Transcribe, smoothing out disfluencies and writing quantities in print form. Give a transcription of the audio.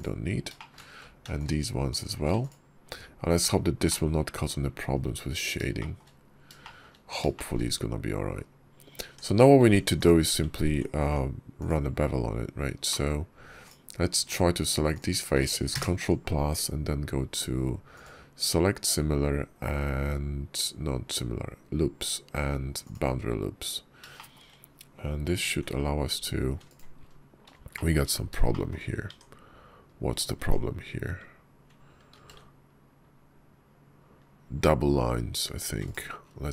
don't need. And these ones as well. And let's hope that this will not cause any problems with shading. Hopefully it's gonna be alright. So now what we need to do is simply run a bevel on it, right? So let's try to select these faces, Ctrl+, and then go to select similar and not similar loops and boundary loops. And this should allow us to... We got some problem here. What's the problem here? Double lines, I think.